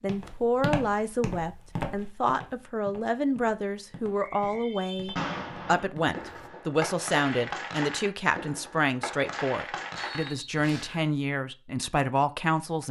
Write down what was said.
Then poor Eliza wept, and thought of her 11 brothers who were all away. Up it went. The whistle sounded, and the 2 captains sprang straight for it. I did this journey 10 years, in spite of all counsels